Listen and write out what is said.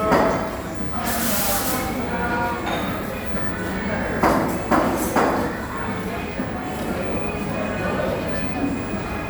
(no speech)